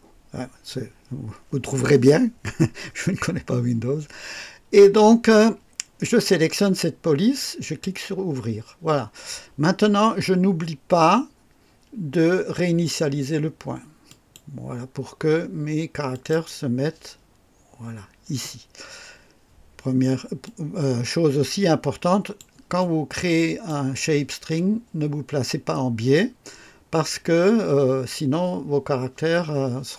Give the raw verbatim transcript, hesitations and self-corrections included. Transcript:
Hein, vous trouverez bien, je ne connais pas Windows. Et donc, euh, je sélectionne cette police, je clique sur ouvrir. Voilà. Maintenant, je n'oublie pas de réinitialiser le point. Voilà, pour que mes caractères se mettent, voilà, ici. Première euh, chose aussi importante, quand vous créez un shape string, ne vous placez pas en biais, parce que euh, sinon vos caractères euh,